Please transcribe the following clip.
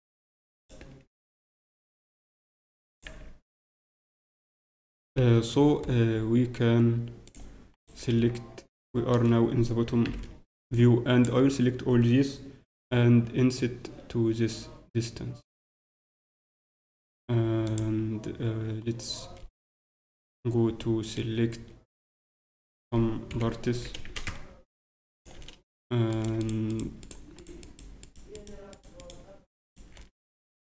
We can select, we are now in the bottom view, and I will select all these and inset to this distance, and let's go to select some parts and